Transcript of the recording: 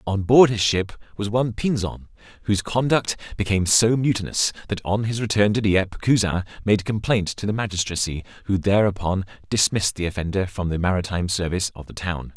On board his ship was one Pinzon, whose conduct became so mutinous that on his return to Dieppe, Cousin made complaint to the magistracy, who thereupon dismissed the offender from the maritime service of the town.